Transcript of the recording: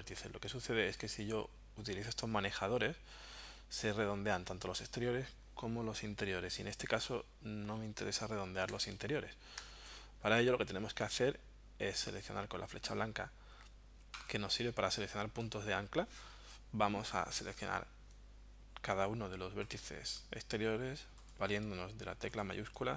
vértices. Lo que sucede es que si yo utilizo estos manejadores, se redondean tanto los exteriores como los interiores, y en este caso no me interesa redondear los interiores. Para ello lo que tenemos que hacer es seleccionar con la flecha blanca, que nos sirve para seleccionar puntos de ancla. Vamos a seleccionar cada uno de los vértices exteriores valiéndonos de la tecla mayúscula